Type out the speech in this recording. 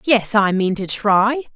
Yes, I mean to try.